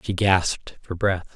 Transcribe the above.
She gasped for breath.